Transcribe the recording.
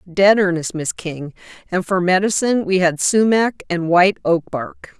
dead earnest, Miss King. And for medicine, we had sumac and white oak bark.